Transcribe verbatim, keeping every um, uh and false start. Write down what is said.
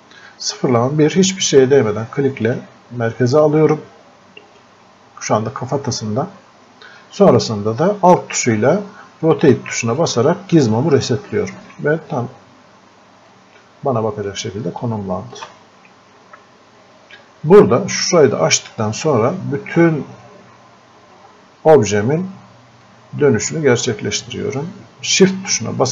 Sıfırlama bir, hiçbir şeye değmeden klikle merkeze alıyorum. Şu anda kafatasında. Sonrasında da alt tuşuyla rotate tuşuna basarak gizmomu resetliyorum. Ve tam bana bakacak şekilde konumlandı. Burada şurayı da açtıktan sonra bütün objemin dönüşünü gerçekleştiriyorum. Shift tuşuna basarak